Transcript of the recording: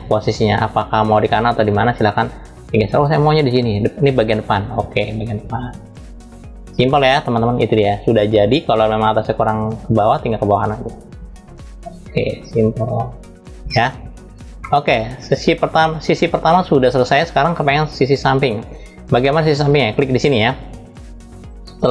posisinya, apakah mau di kanan atau di mana, silahkan digeser. Oh, saya maunya di sini, ini bagian depan. Oke, bagian depan. Simpel ya teman-teman, itu dia. Sudah jadi. Kalau memang atasnya kurang ke bawah, tinggal ke bawah aja. Oke, simpel ya. Oke, sisi pertama sudah selesai. Sekarang kepengen sisi samping. Bagaimana sisi sampingnya? Klik di sini ya.